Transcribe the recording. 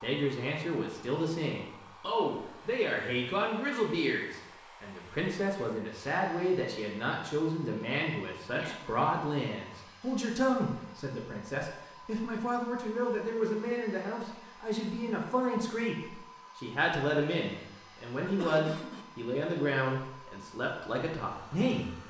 Edgar's answer was still the same. Oh, they are Hakon Grizzlebeards. And the princess was in a sad way that she had not chosen the man who had such broad lands. Hold your tongue, said the princess. If my father were to know that there was a man in the house, I should be in a fine scrape. She had to let him in, and when he won, he lay on the ground and slept like a top. Nay,